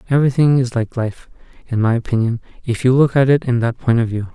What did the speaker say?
Everything is like life, in my opinion, if you look at it in that point of view.